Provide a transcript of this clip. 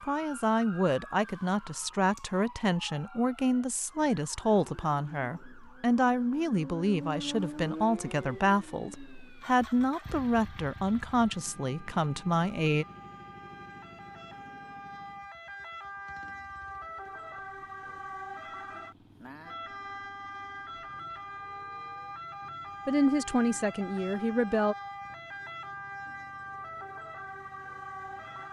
Try as I would, I could not distract her attention or gain the slightest hold upon her, and I really believe I should have been altogether baffled, had not the rector unconsciously come to my aid. But in his 22nd year, he rebelled.